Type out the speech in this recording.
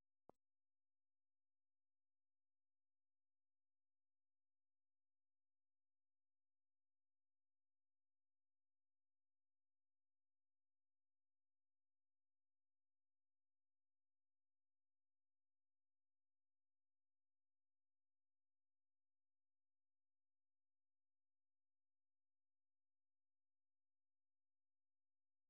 (no speech)